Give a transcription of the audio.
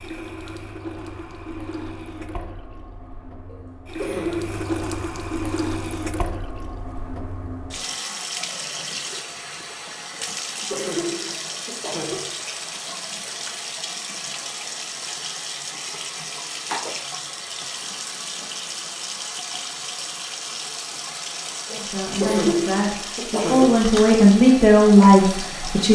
The whole went away and live their own life.